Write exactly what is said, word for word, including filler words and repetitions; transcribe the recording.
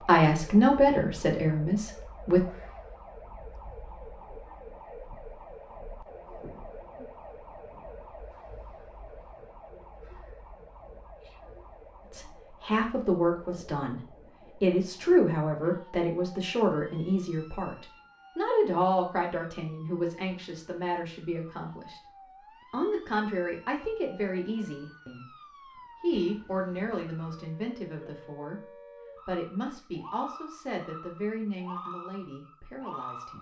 "I ask no better," said Aramis, with half of the work was done. It is true, however, that it was the shorter and easier part. "Not at all," cried D'Artagnan, who was anxious the matter should be accomplished. "On the contrary, I think it very easy." He, ordinarily the most inventive of the four, but it must be also said that the very name of Milady paralyzed him.